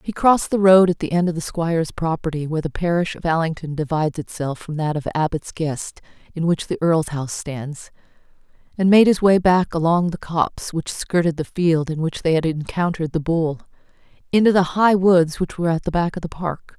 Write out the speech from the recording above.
He crossed the road at the end of the squire's property where the parish of Allington divides itself from that of Abbot's Guest, in which the Earl's house stands, and made his way back along the copse which skirted the field in which they had encountered the bull, into the high woods which were at the back of the park.